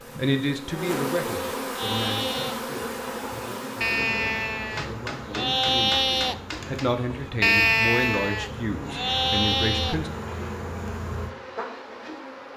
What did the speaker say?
And it is to be regretted that a man had not entertained more enlarged views and embraced principles.